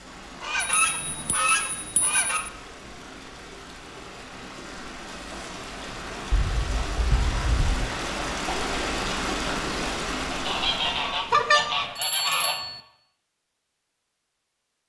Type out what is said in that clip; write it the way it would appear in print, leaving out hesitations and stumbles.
(no speech)